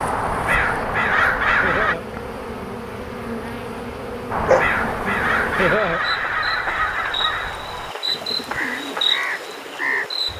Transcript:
(no speech)